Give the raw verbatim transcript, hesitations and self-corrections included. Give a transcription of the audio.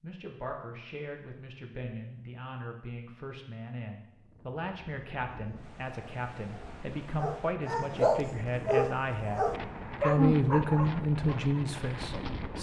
Mister Barker shared with Mister Benyon the honor of being first man in. The Latchmere captain, as a captain, had become quite as much a figurehead as I had. Johnny looking into Jeannie's face.